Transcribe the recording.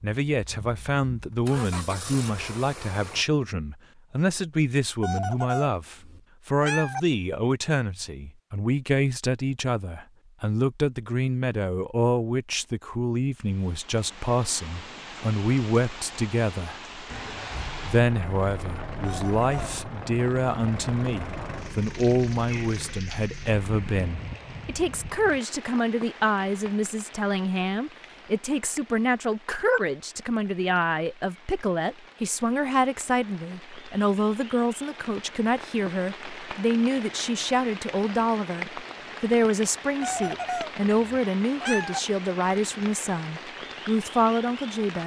Never yet have I found the woman by whom I should like to have children, unless it be this woman whom I love. For I love thee, O Eternity. And we gazed at each other, and looked at the green meadow o'er which the cool evening was just passing, and we wept together. Then, however, was life dearer unto me than all my wisdom had ever been. It takes courage to come under the eyes of Mrs. Tellingham. It takes supernatural courage to come under the eye of Picolet. He swung her hat excitedly, and although the girls in the coach could not hear her, they knew that she shouted to old Dolliver, for there was a spring seat, and over it a new hood to shield the riders from the sun. Ruth followed Uncle Jabez.